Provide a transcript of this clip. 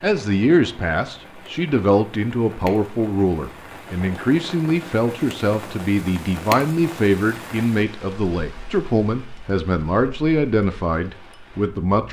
As the years passed, she developed into a powerful ruler, and increasingly felt herself to be the divinely favored inmate of the lake. Mr. Pullman has been largely identified with the